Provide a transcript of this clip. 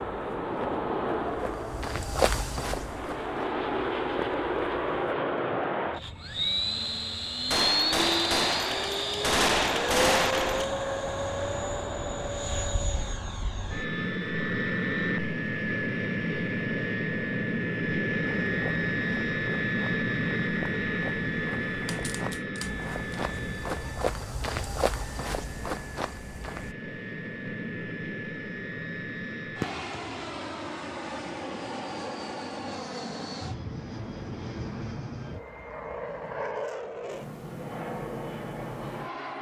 (no speech)